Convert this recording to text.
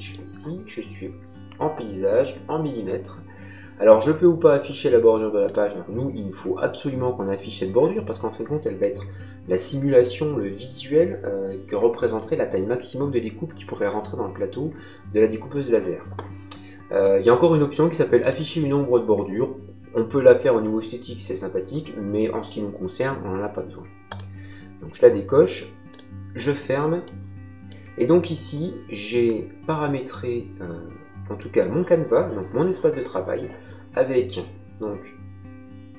Ici, je suis en paysage, en millimètres. Alors, je peux ou pas afficher la bordure de la page. Donc, nous, il faut absolument qu'on affiche cette bordure parce qu'en fin de compte, elle va être la simulation, le visuel que représenterait la taille maximum de découpe qui pourrait rentrer dans le plateau de la découpeuse laser. Il y a encore une option qui s'appelle afficher une ombre de bordure. On peut la faire au niveau esthétique, c'est sympathique, mais en ce qui nous concerne, on n'en a pas besoin. Donc, je la décoche, je ferme. Et donc ici, j'ai paramétré en tout cas mon canevas, donc mon espace de travail, avec donc